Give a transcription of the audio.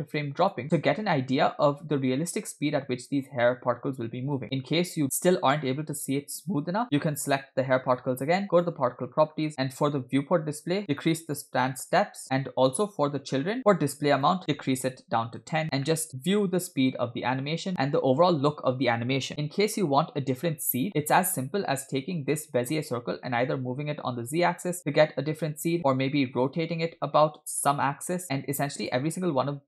frame dropping to get an idea of the realistic speed at which these hair particles will be moving. In case you still aren't able to see it smooth enough, you can select the hair particles again, go to the particle properties, and for the viewport display, decrease the span steps, and also for the children, for display amount, decrease it down to 10, and just view the speed of the animation and the overall look of the animation. In case you want a different seed, it's as simple as taking this Bezier circle and either moving it on the z-axis to get a different seed, or maybe rotating it about some axis, and essentially every single one of